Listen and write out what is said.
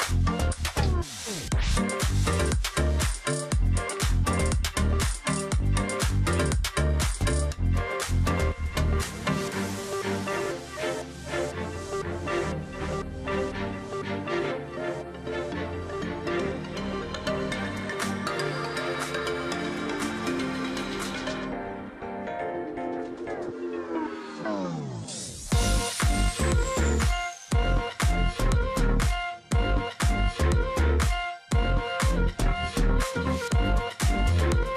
(no speech)